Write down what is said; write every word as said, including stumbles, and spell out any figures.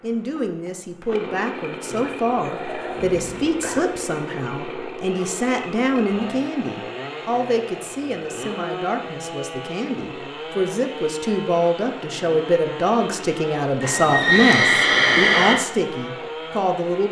In doing this, he pulled backward so far that his feet slipped somehow, and he sat down in the candy. All they could see in the semi-darkness was the candy, for Zip was too balled up to show a bit of dog sticking out of the soft mess. The All Sticky called the little